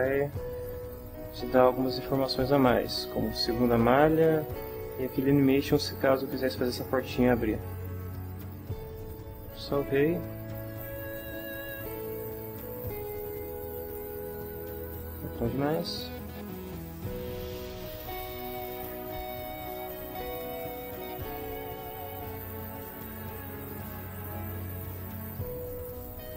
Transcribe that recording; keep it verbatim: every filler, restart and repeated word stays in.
te dá algumas informações a mais, como segunda malha e aquele animation se caso eu quisesse fazer essa portinha abrir. Salvei. Bom demais.